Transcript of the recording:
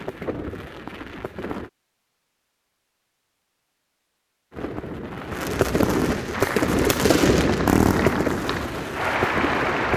(no speech)